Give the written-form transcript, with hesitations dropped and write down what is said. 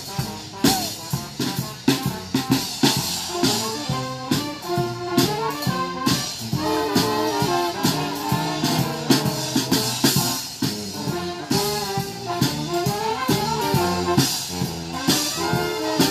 (no speech)